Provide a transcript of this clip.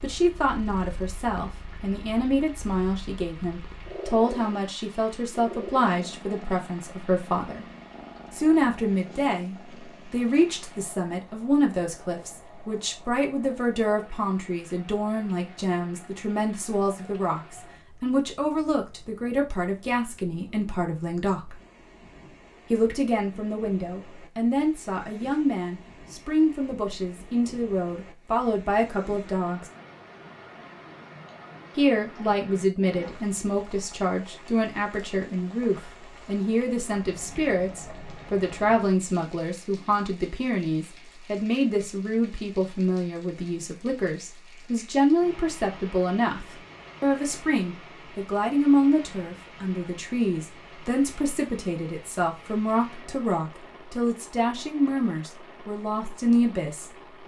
But she thought not of herself, and the animated smile she gave him told how much she felt herself obliged for the preference of her father. Soon after midday, they reached the summit of one of those cliffs, which, bright with the verdure of palm trees, adorned like gems the tremendous walls of the rocks, and which overlooked the greater part of Gascony and part of Languedoc. He looked again from the window, and then saw a young man spring from the bushes into the road, followed by a couple of dogs. Here light was admitted, and smoke discharged through an aperture in the roof, and here the scent of spirits, for the traveling smugglers who haunted the Pyrenees had made this rude people familiar with the use of liquors, was generally perceptible enough, or of a spring that, gliding among the turf under the trees, thence precipitated itself from rock to rock till its dashing murmurs were lost in the abyss,